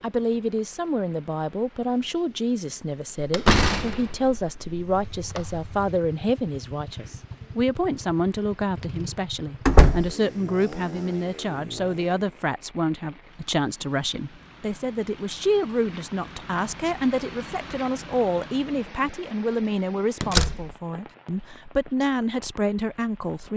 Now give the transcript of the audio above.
I believe it is somewhere in the Bible, but I'm sure Jesus never said it, for he tells us to be righteous as our Father in heaven is righteous. We appoint someone to look after him specially, and a certain group have him in their charge so the other frats won't have a chance to rush him. They said that it was sheer rudeness not to ask her, and that it reflected on us all, even if Patty and Wilhelmina were responsible for it. But Nan had sprained her ankle 3